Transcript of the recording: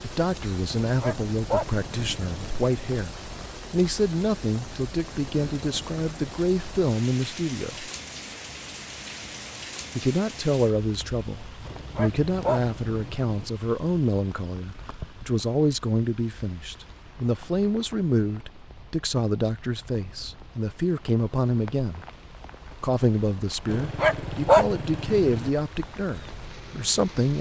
The doctor was an affable local practitioner with white hair, and he said nothing till Dick began to describe the gray film in the studio. He could not tell her of his trouble, and he could not laugh at her accounts of her own melancholia, which was always going to be finished. When the flame was removed, Dick saw the doctor's face, and the fear came upon him again. Coughing above the spirit, you call it decay of the optic nerve, or something